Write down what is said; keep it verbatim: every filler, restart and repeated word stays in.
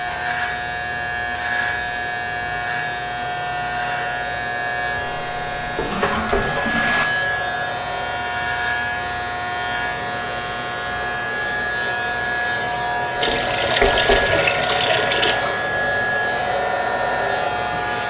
(no speech)